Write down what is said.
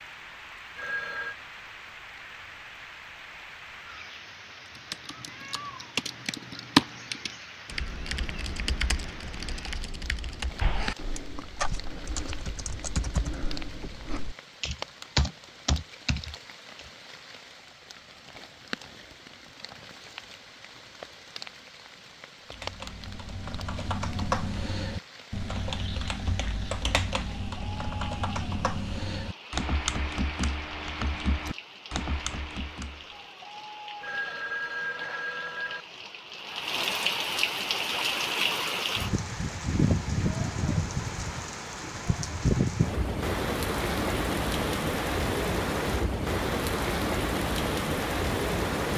(no speech)